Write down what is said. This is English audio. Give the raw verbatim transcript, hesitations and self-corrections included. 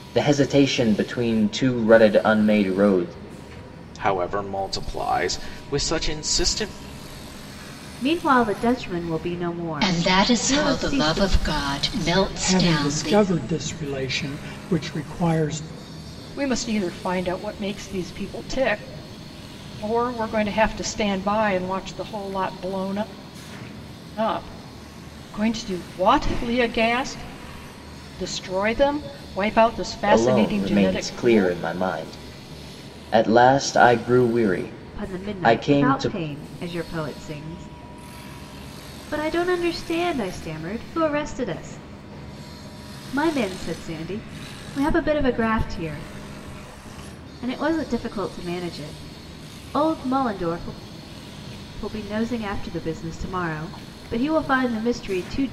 The hesitation between two rutted, unmade roads, however, multiplies with such insistent... Meanwhile, the Dutchman will be no more. And that is how the love of God melts down. Having discovered this relation, which requires... We must either find out what makes these people tick, or we're going to have to stand by and watch the whole lot blown up. up. Going to do what? Leah gasped. Destroy them? Wipe out this fascinating genetic... remains clear in my mind. At last I grew weary. Upon the midnight I came without to... pain, as your poet sings. But I don't understand, I stammered. Who arrested us? My men, said Sandy. We have a bit of a graft here. And it wasn't difficult to manage it. Old Mullendorf will, will be nosing after the business tomorrow, but he will find the mystery too